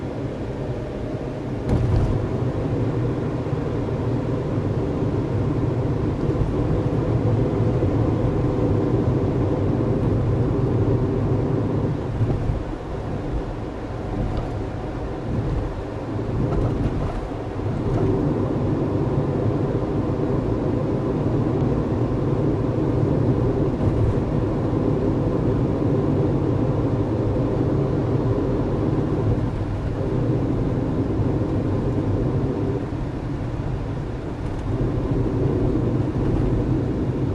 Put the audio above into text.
(no speech)